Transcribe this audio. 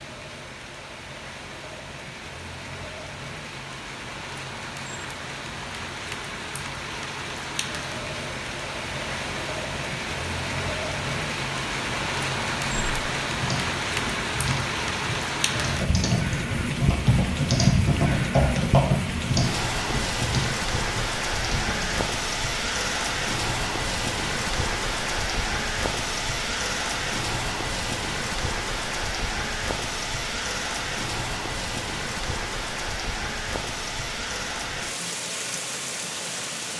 (no speech)